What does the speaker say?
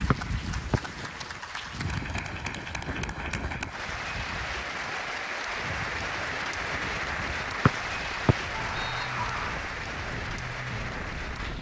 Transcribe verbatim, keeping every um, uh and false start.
(no speech)